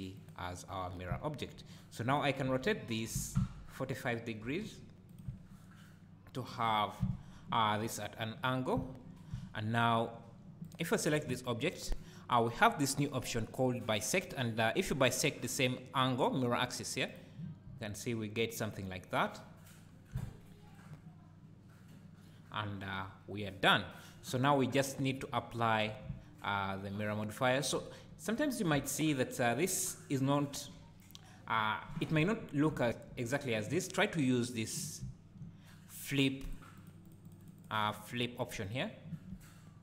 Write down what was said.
as our mirror object. So now I can rotate this 45 degrees to have this at an angle. And now if I select this object, we have this new option called bisect, and if you bisect the same angle, mirror axis here, you can see we get something like that, and we are done. So now we just need to apply the mirror modifier. So sometimes you might see that this is not, it may not look exactly as this. Try to use this flip option here.